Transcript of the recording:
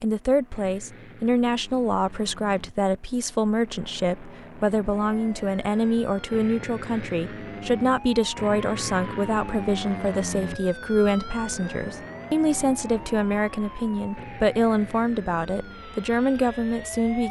In the third place, international law prescribed that a peaceful merchant ship, whether belonging to an enemy or to a neutral country, should not be destroyed or sunk without provision for the safety of crew and passengers. Extremely sensitive to American opinion, but ill-informed about it, the German government soon began